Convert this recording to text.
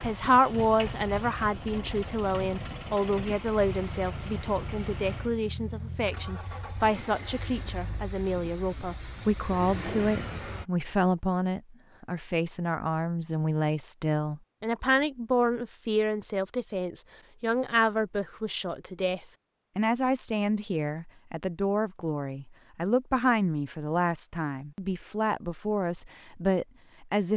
His heart was, and ever had been, true to Lilian, although he had allowed himself to be talked into declarations of affection by such a creature as Amelia Roper. We crawled to it, we fell upon it, our face in our arms, and we lay still. In a panic born of fear and self-defence, young Averbuch was shot to death. And as I stand here, at the door of glory, I look behind me for the last time, to be flat before us, but as